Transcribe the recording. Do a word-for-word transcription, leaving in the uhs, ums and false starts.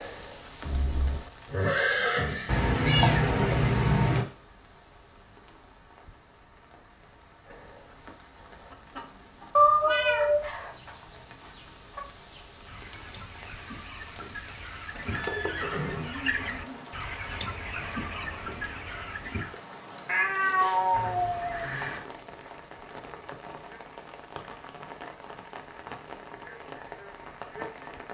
(no speech)